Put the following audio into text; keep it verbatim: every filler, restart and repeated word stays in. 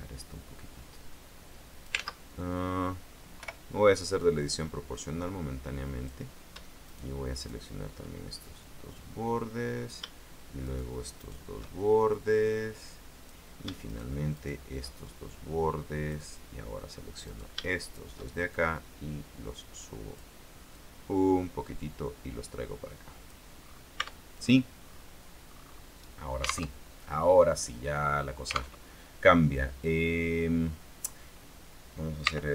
sacar esto un poquitito. Uh, voy a deshacer de la edición proporcional momentáneamente. Y voy a seleccionar también estos dos bordes. Y luego estos dos bordes. Y finalmente estos dos bordes. Y ahora selecciono estos dos de acá. Y los subo un poquitito y los traigo para acá. ¿Sí? Ahora sí. Ahora sí, ya la cosa cambia. Eh, vamos a hacer